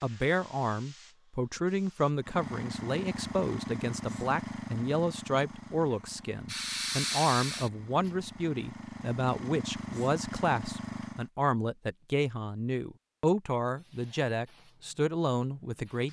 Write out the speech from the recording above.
A bare arm, protruding from the coverings, lay exposed against a black and yellow-striped Orluk skin, an arm of wondrous beauty, about which was clasped an armlet that Gahan knew. Otar the Jeddak stood alone with the great